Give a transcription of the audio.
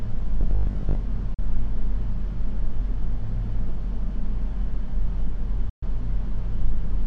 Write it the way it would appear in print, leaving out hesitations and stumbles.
(no speech)